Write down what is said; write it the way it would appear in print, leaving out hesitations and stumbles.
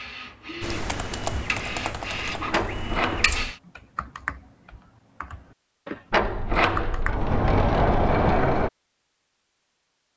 (no speech)